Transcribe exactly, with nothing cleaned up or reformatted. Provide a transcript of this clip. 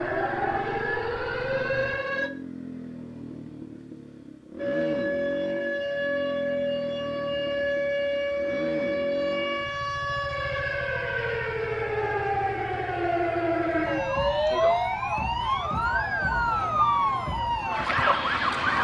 (no speech)